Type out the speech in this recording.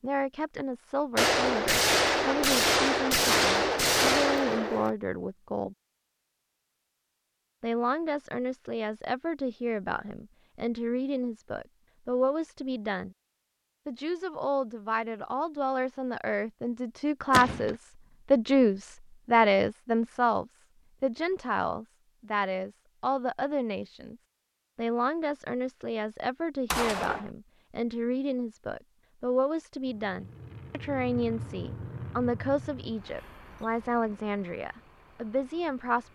They are kept in a silver cylinder, covered with crimson stone, heavily embroidered with gold. They longed as earnestly as ever to hear about him, and to read in his book. But what was to be done? The Jews of old divided all dwellers on the earth into two classes: the Jews, that is, themselves; the Gentiles, that is, all the other nations. They longed as earnestly as ever to hear about him, and to read in his book. But what was to be done? The Mediterranean Sea, on the coast of Egypt, lies Alexandria, a busy and prosperous